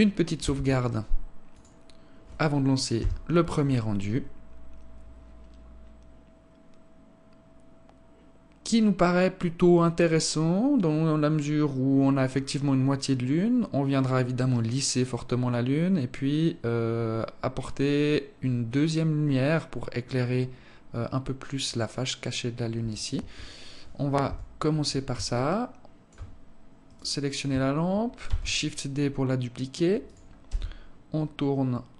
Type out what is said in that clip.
Une petite sauvegarde avant de lancer le premier rendu, qui nous paraît plutôt intéressant dans la mesure où on a effectivement une moitié de lune. On viendra évidemment lisser fortement la lune et puis apporter une deuxième lumière pour éclairer un peu plus la face cachée de la lune ici. On va commencer par ça. Sélectionner la lampe, Shift D pour la dupliquer. On tourne